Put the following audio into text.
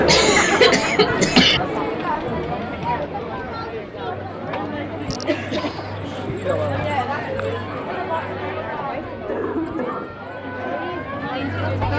(no speech)